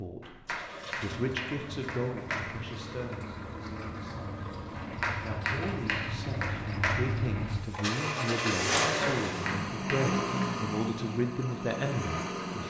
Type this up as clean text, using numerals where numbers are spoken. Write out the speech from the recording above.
board with rich gifts of gold and precious stones as he went aside. Now all these were sent from the 3 kings to bring Libya and Syria a loaf of bread, in order to rid them of their enemy, who